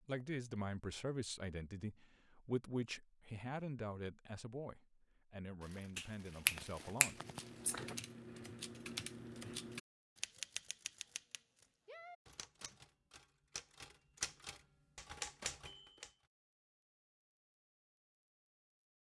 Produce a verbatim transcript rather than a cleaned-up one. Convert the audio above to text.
Like this, the mine preserved its identity, with which he had endowed it as a boy, and it remained dependent on himself alone.